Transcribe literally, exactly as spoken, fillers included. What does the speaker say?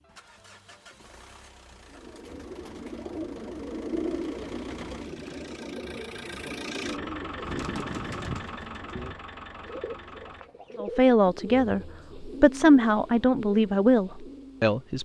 I'll fail altogether, but somehow I don't believe I will. Well, his